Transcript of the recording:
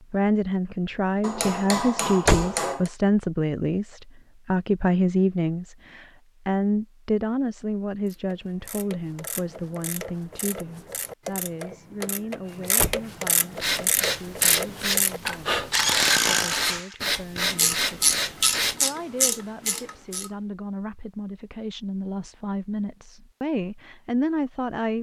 Brandon had contrived to have his duties, ostensibly at least, occupy his evenings, and did honestly what his judgment told him was the one thing to do. That is, remain away from the fire and pursue no junior job that was sure to burn him sick. Her ideas about the gypsy had undergone a rapid modification in the last 5 minutes. And then I thought I